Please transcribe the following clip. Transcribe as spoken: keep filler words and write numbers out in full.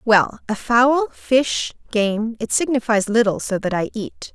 Well, a fowl, fish, game, it signifies little so that I eat.